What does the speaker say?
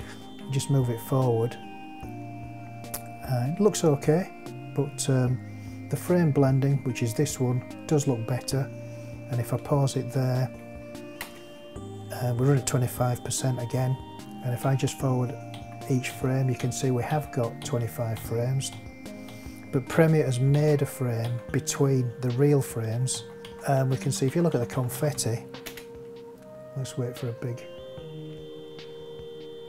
just move it forward. It looks okay, but the frame blending, which is this one, does look better. And if I pause it there, we're at 25% again, and if I just forward each frame, you can see we have got 25 frames. But Premiere has made a frame between the real frames, and we can see, if you look at the confetti, let's wait for a big